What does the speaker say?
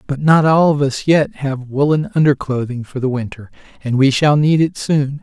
But not all of us yet have woolen underclothing for the winter, and we shall need it soon.